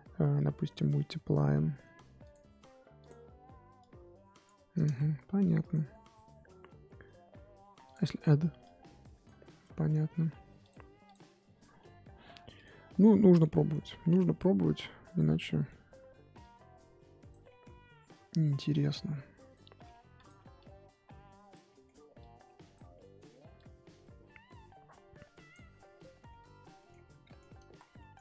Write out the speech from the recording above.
Допустим, мультиплаем. Угу, понятно. Если add. Понятно. Ну, нужно пробовать. Нужно пробовать, иначе неинтересно.